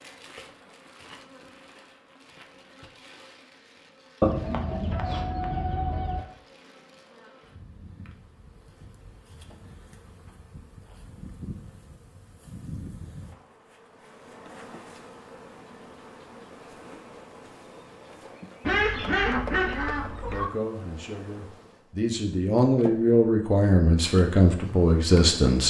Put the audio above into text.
Cocoa and sugar. These are the only real requirements for a comfortable existence.